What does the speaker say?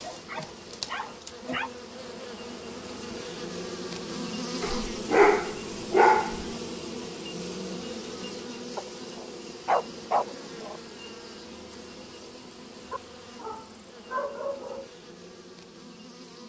(no speech)